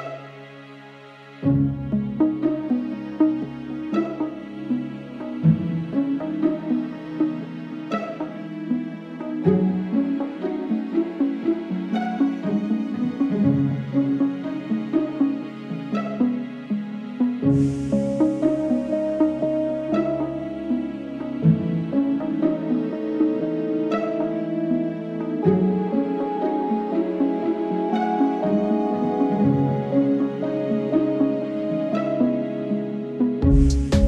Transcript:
(no speech)